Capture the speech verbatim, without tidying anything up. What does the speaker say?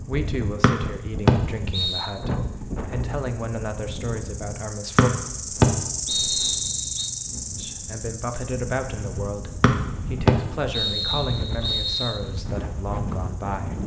We two will sit here eating and drinking in the hut, and telling one another stories about our misfortunes. Have been buffeted about in the world, he takes pleasure in recalling the memory of sorrows that have long gone by.